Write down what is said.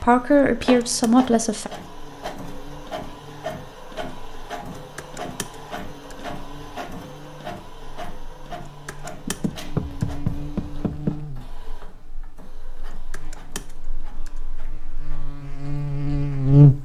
Parker appeared somewhat less effective.